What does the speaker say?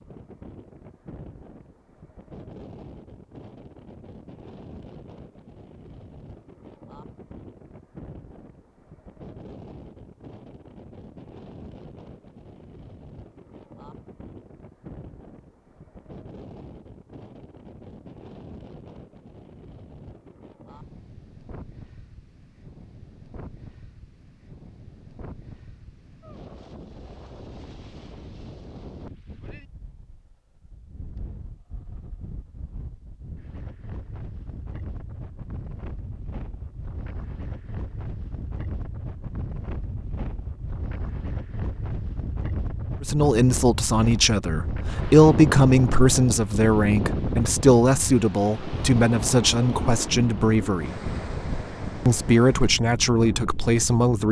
Personal insults on each other, ill-becoming persons of their rank, and still less suitable to men of such unquestioned bravery. Spirit which naturally took place among the